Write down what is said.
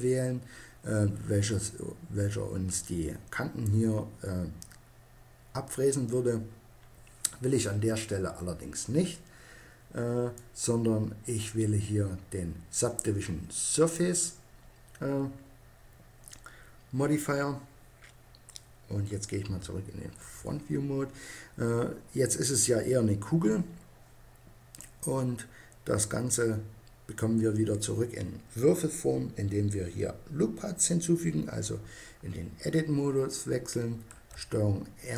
wählen, welcher uns die Kanten hier abfräsen würde. Will ich an der Stelle allerdings nicht, sondern ich wähle hier den Subdivision Surface Modifier. Und jetzt gehe ich mal zurück in den Front View Mode. Jetzt ist es ja eher eine Kugel und das Ganze bekommen wir wieder zurück in Würfelform, indem wir hier Loop Paths hinzufügen, also in den Edit Modus wechseln, Steuerung